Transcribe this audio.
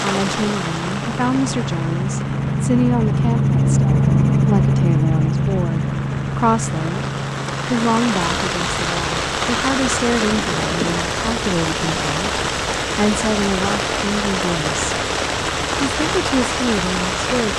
On entering the room, he found Mr. Jones sitting on the campbed step, like a tailor on his board, cross-legged, his long back against the wall. He hardly stared into him in a calculated contempt, and said in a rough, angry voice, "He's taken to his feet and spoke